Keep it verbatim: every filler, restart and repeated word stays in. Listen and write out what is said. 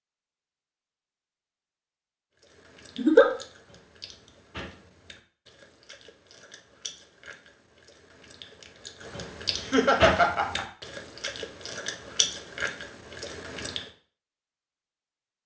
(no speech)